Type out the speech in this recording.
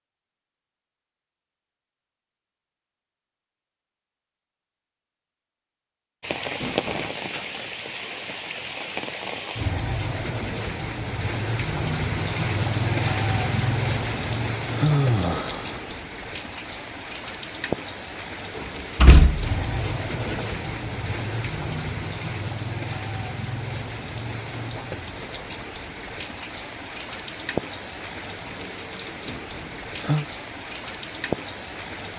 (no speech)